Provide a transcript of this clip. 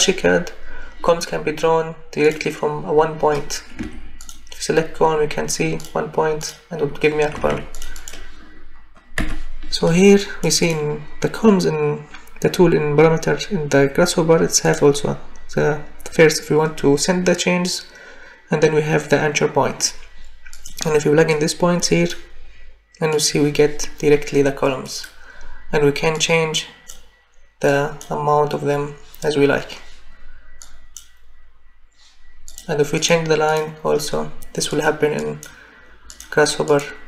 CAD, columns can be drawn directly from one point. If you select column, you can see one point and it will give me a column. So here we see in the columns in the tool in parameter in the Grasshopper, it's have also the first if we want to send the changes, and then we have the anchor points. And if you plug in these points here, then you see we get directly the columns, and we can change the amount of them as we like. And if we change the line also, this will happen in Grasshopper